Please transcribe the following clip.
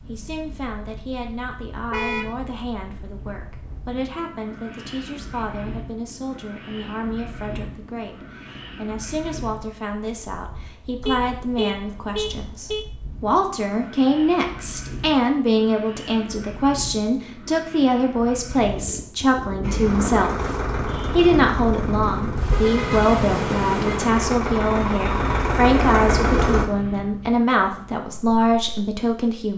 He soon found that he had not the eye nor the hand for the work. But it happened that the teacher's father had been a soldier in the army of Frederick the Great, and as soon as Walter found this out, he plied the man with questions. Walter came next, and being able to answer the question, took the other boy's place, chuckling to himself. He did not hold it long. The well-built lad with tousled yellow hair, frank eyes with a twinkle in them, and a mouth that was large and betokened humor,